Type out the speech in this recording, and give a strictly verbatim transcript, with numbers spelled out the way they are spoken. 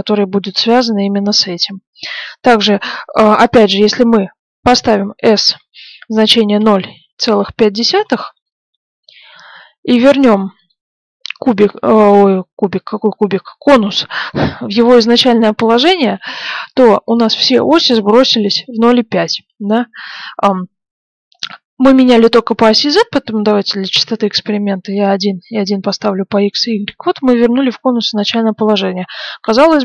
который будет связан именно с этим. Также, опять же, если мы поставим s значение ноль целых пять десятых и вернем кубик, ой, кубик, какой кубик, конус в его изначальное положение, то у нас все оси сбросились в ноль и пять. Да? Мы меняли только по оси z, поэтому давайте для чистоты эксперимента я один и один поставлю по x и y. Вот мы вернули в конус изначальное положение. Казалось